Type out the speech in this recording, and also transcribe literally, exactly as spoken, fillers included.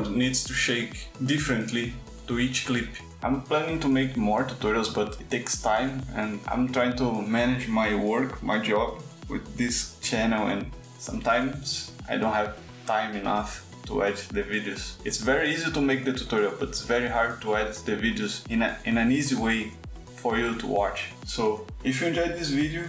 needs to shake differently to each clip. I'm planning to make more tutorials, but it takes time, and I'm trying to manage my work, my job with this channel, and sometimes I don't have time enough to edit the videos. It's very easy to make the tutorial, but it's very hard to edit the videos in, a, in an easy way for you to watch. So if you enjoyed this video,